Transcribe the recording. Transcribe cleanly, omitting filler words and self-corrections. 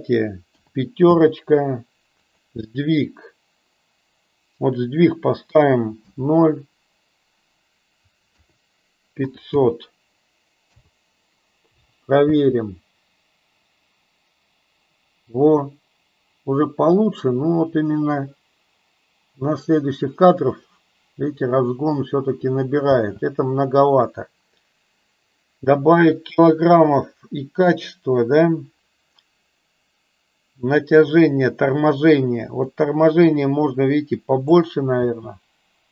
пятерочка, сдвиг. Вот сдвиг поставим 0, 500. Проверим. Во, уже получше, но вот именно на следующих кадрах, видите, разгон все-таки набирает. Это многовато. Добавить килограммов и качество, да? Натяжение, торможение. Вот торможение можно, видите, побольше, наверное.